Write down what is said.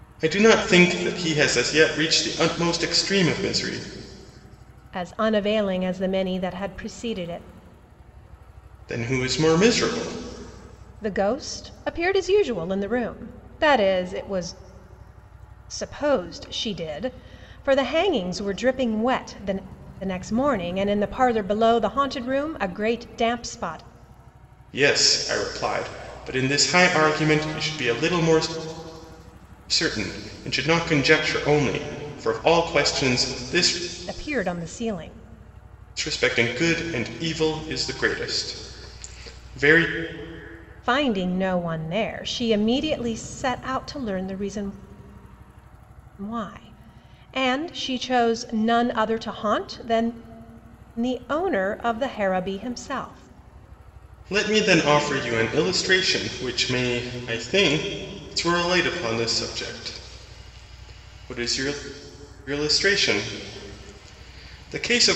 I do not think that he has as yet reached the utmost extreme of misery. As unavailing as the many that had preceded it. Then who is more miserable? The ghost appeared as usual in the room. That is, it was supposed she did, for the hangings were dripping wet the next morning, and in the parlor below the haunted room a great damp spot. Yes, I replied, but in this high argument we should be a little more certain, and should not conjecture only, for of all questions this appeared on the ceiling. Respecting good and evil is the greatest. Finding no one there, she immediately set out to learn the reason why, and she chose none other to haunt than the owner of the Harrowby himself. Let me then offer you an illustration which may, I think, throw a light upon this subject. What is your illustration? The case of